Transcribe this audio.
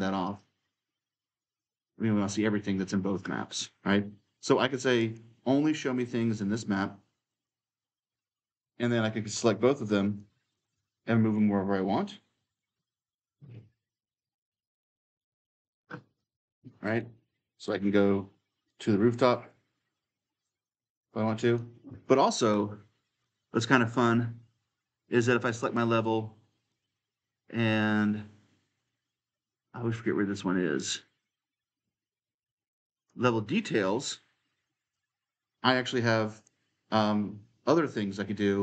that off. We want to see everything that's in both maps, right? So I could say, only show me things in this map. And then I could select both of them and move them wherever I want. Right? So I can go to the rooftop if I want to. But also, what's kind of fun is that if I select my level and I always forget where this one is. Level details, I actually have other things I could do.